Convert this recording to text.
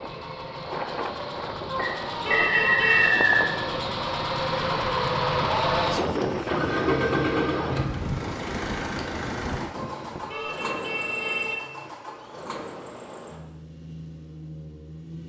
(no speech)